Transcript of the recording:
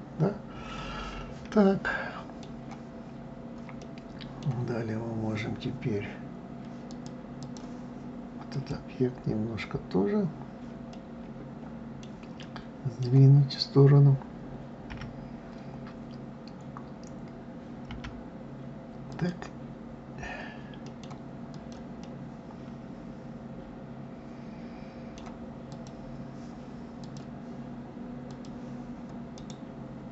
Да? Так. Далее мы можем теперь этот объект немножко тоже сдвинуть в сторону. Так.